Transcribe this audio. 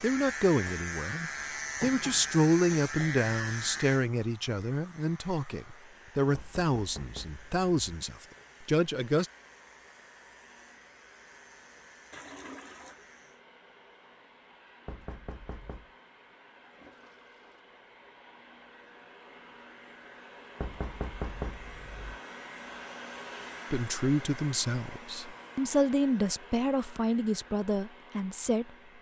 They were not going anywhere. They were just strolling up and down, staring at each other and talking. There were thousands and thousands of them. Judge Augustus been true to themselves. Amsaldine despaired of finding his brother and said,